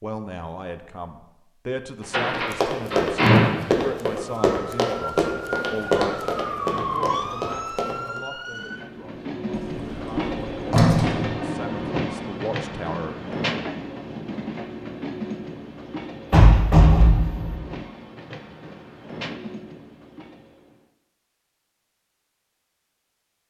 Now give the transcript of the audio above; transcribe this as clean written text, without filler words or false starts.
Well, now I had come. There to the south was Timothy's, where at my side was Indros, all right. The watchtower.